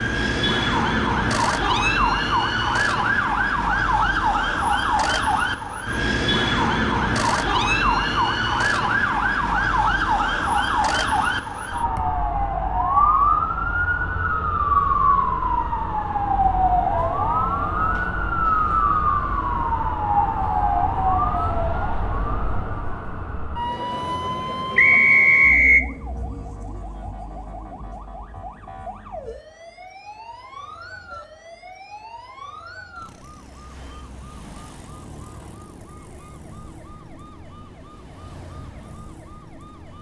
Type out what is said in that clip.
(no speech)